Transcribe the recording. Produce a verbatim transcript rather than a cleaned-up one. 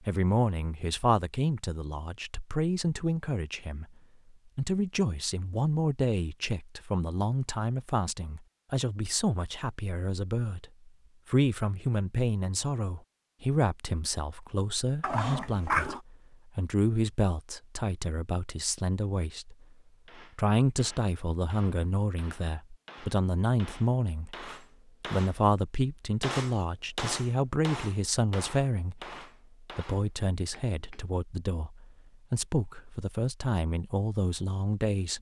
Every morning his father came to the lodge to praise and to encourage him, and to rejoice in one more day checked from the long time of fasting. "I shall be so much happier as a bird, free from human pain and sorrow." He wrapped himself closer in his blanket and drew his belt tighter about his slender waist, trying to stifle the hunger gnawing there. But on the ninth morning, when the father peeped into the lodge to see how bravely his son was faring, the boy turned his head toward the door and spoke for the first time in all those long days.